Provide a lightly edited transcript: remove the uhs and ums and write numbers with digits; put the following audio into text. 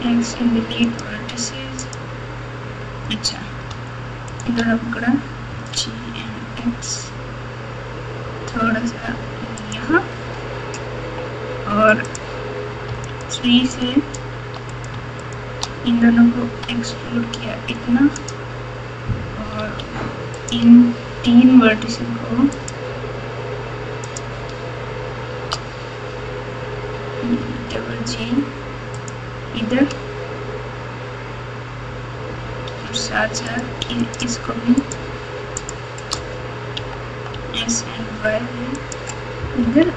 Next delete vertices. अच्छा इधर अपना GMX थोड़ा सा यहाँ और 3 से इन दोनों को एक्सप्लोर किया इतना और इन 3 वर्टिसेस को G इधर और साथ साथ इसको भी S and Y इधर